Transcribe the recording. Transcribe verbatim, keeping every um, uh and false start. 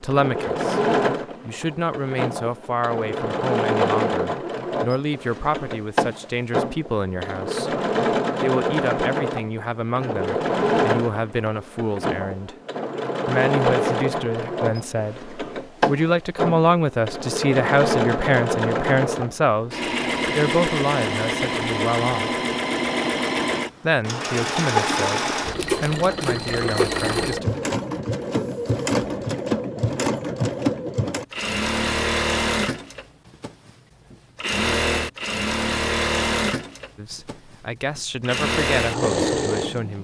Telemachus, you should not remain so far away from home any longer, nor leave your property with such dangerous people in your house. They will eat up everything you have among them, and you will have been on a fool's errand. The man who had seduced her then said, "Would you like to come along with us to see the house of your parents and your parents themselves? They are both alive and are said to be well off." Then Theoclymenus said, "And what, my dear young friend, is to I guess should never forget a host who has shown him